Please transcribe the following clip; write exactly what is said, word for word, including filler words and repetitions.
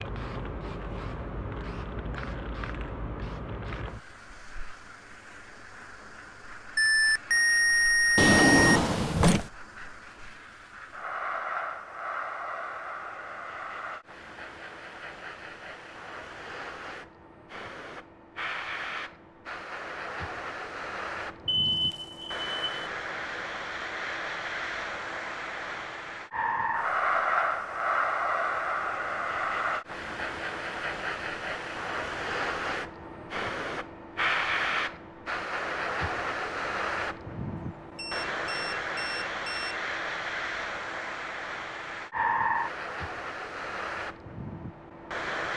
(no speech)